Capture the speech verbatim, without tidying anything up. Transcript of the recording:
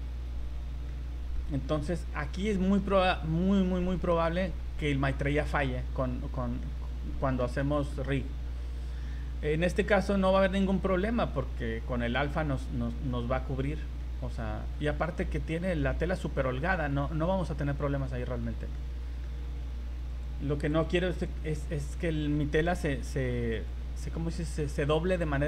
Entonces aquí es muy, proba muy, muy, muy probable que el Maitreya falle con, con, cuando hacemos rig. En este caso no va a haber ningún problema porque con el alfa nos, nos, nos va a cubrir. O sea, y aparte que tiene la tela súper holgada, no, no vamos a tener problemas ahí realmente. Lo que no quiero es, es, es que el, mi tela se, se, se, ¿cómo dice? se, se doble de manera